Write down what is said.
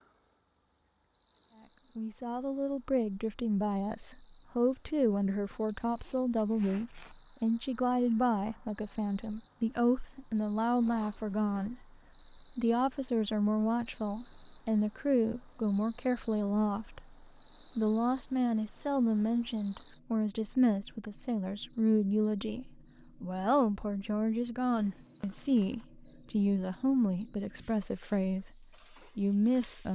We saw the little brig drifting by us, hove to under her fore topsail double reefed, and she glided by like a phantom. The oath and the loud laugh were gone. The officers are more watchful, and the crew go more carefully aloft. The lost man is seldom mentioned, or is dismissed with a sailor's rude eulogy. "Well, poor George is gone. I see, to use a homely but expressive phrase, you miss